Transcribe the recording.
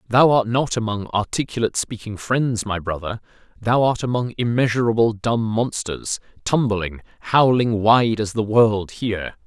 Thou art not among articulate-speaking friends, my brother. Thou art among immeasurable dumb monsters, tumbling, howling wide as the world here.